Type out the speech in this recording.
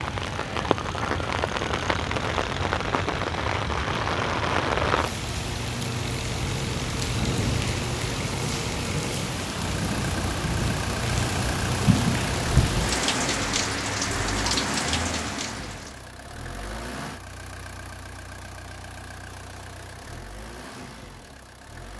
(no speech)